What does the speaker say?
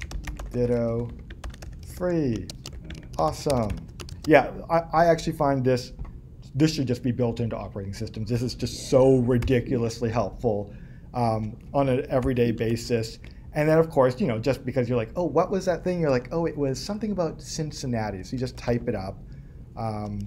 Ditto. Free. Awesome. Yeah, I actually find this should just be built into operating systems. This is just so ridiculously helpful on an everyday basis. And then, of course, you know, just because you're like, oh, what was that thing? You're like, oh, it was something about Cincinnati. So you just type it up.